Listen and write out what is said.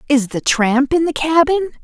Is the tramp in the cabin?